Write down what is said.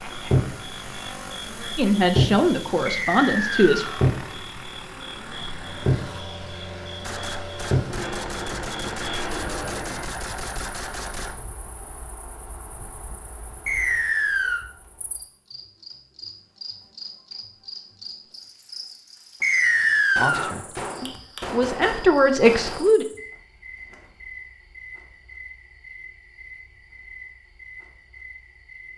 Ian had shown the correspondence to his... was afterwards excluded.